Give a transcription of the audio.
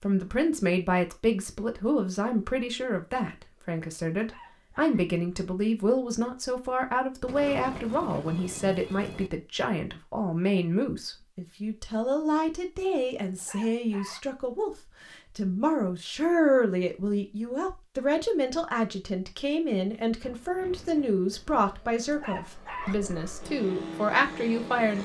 From the prints made by its big split hooves, I'm pretty sure of that, Frank asserted. I'm beginning to believe Will was not so far out of the way after all when he said it might be the giant of all Maine moose. If you tell a lie today and say you struck a wolf, tomorrow surely it will eat you up. The regimental adjutant came in and confirmed the news brought by Zherkov. Business, too, for after you fired